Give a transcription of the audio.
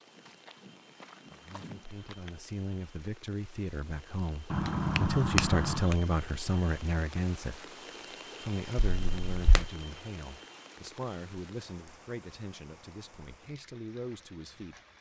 Imagine painted on the ceiling of the Victory Theater back home, until she starts telling about her summer at Narragansett. From the other, you will learn how to inhale. The squire, who had listened with great attention up to this point, hastily rose to his feet